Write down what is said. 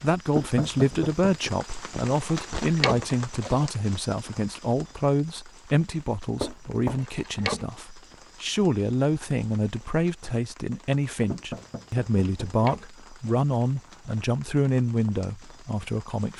That Goldfinch lived at a bird shop and offered, in writing, to barter himself against old clothes, empty bottles, or even kitchen stuff. Surely a low thing and a depraved taste in any finch. He had merely to bark, run on, and jump through an inn window after a comic